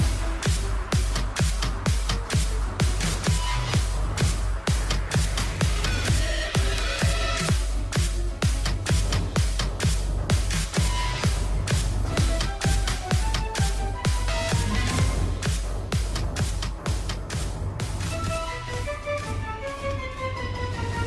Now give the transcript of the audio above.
(no speech)